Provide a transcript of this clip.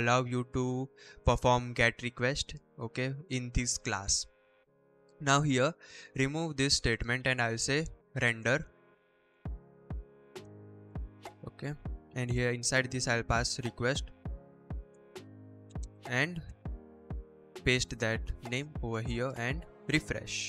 allow you to perform get request, okay, in this class. Now here remove this statement and I'll say render, okay, and here inside this I'll pass request and paste that name over here and refresh.